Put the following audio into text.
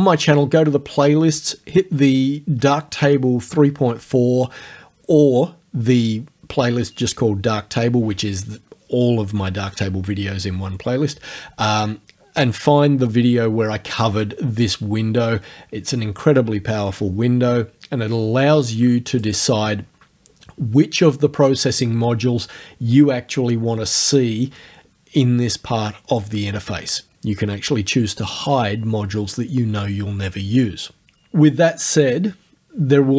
On my channel, go to the playlists, hit the Darktable 3.4 or the playlist just called Darktable, which is all of my Darktable videos in one playlist, and find the video where I covered this window. It's an incredibly powerful window, and it allows you to decide which of the processing modules you actually want to see in this part of the interface. You can actually choose to hide modules that you know you'll never use. With that said, there will